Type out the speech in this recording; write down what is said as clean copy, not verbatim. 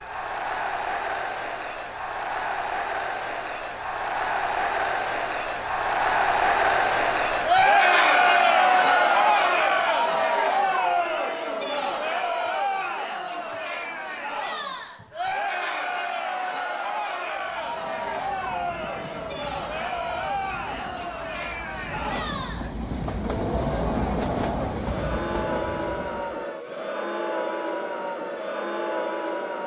(no speech)